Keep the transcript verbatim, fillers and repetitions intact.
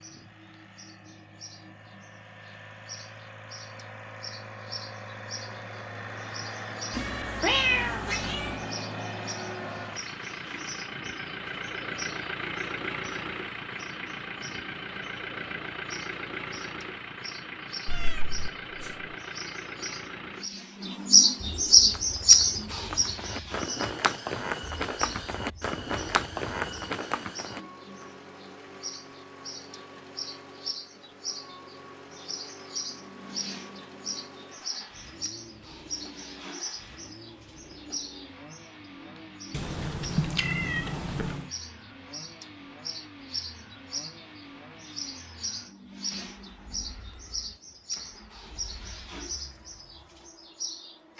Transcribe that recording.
(no speech)